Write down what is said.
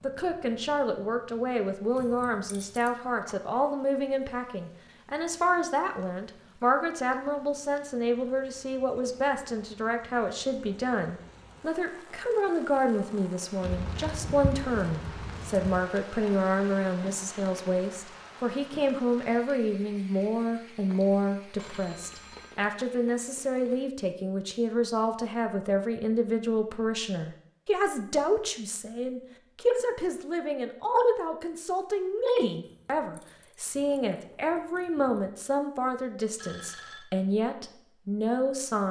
The cook and Charlotte worked away with willing arms and stout hearts at all the moving and packing, and as far as that went, Margaret's admirable sense enabled her to see what was best and to direct how it should be done. "Mother, come round the garden with me this morning, just one turn," said Margaret, putting her arm around Mrs. Hale's waist, for he came home every evening more and more depressed, after the necessary leave-taking which he had resolved to have with every individual parishioner. "He has doubts, you say, and gives up his living and all without consulting me, ever, seeing at every moment some farther distance, and yet no sign